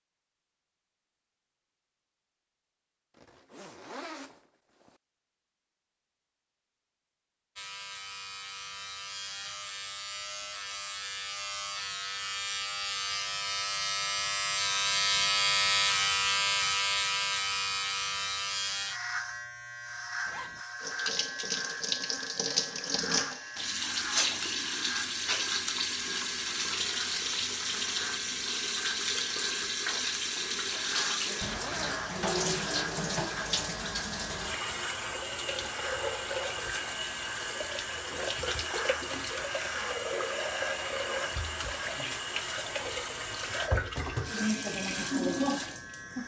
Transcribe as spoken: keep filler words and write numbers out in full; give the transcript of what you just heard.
Ini sudah nakahalo mo.